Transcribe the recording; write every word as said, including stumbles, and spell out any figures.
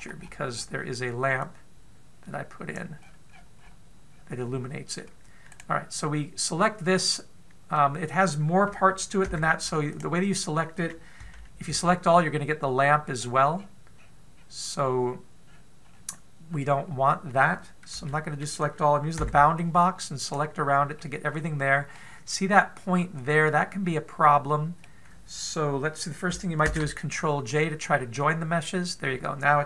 because there is a lamp that I put in that illuminates it. All right, so we select this. Um, it has more parts to it than that, so the way that you select it, if you select all, you're going to get the lamp as well. So we don't want that. So I'm not going to do select all. I'm using the bounding box and select around it to get everything there. See that point there? That can be a problem. So let's see, the first thing you might do is Control J to try to join the meshes. There you go. Now